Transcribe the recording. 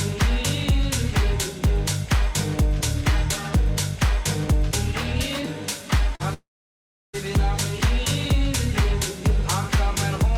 (no speech)